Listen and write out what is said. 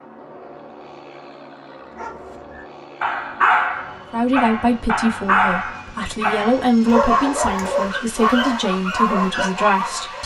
Routed out by pity for her, after the yellow envelope had been signed for, it was taken to Jane, to whom it was addressed.